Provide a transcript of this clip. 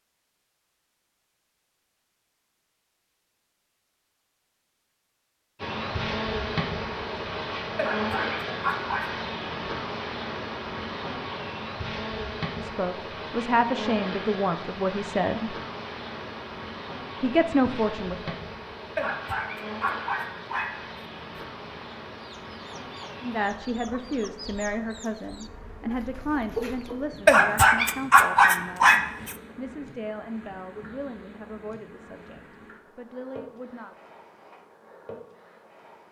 was half ashamed of the warmth of what he said. He gets no fortune with it. That she had refused to marry her cousin, and had declined even to listen to rational counsel upon the matter. Mrs. Dale and Belle would willingly have avoided the subject, but Lily would not.